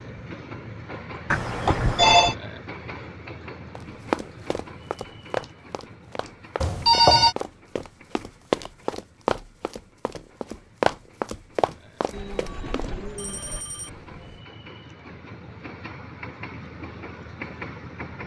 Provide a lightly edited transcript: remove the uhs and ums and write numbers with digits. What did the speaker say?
(no speech)